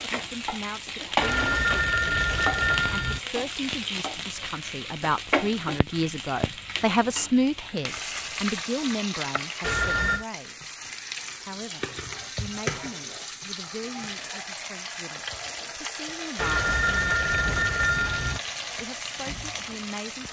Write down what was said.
has been pronounced the king and was first introduced to this country about 300 years ago. They have a smooth head and the gill membrane has 7 rays. However, we may commence with a very unique little French riddle. Preceding the we have spoken of the amazing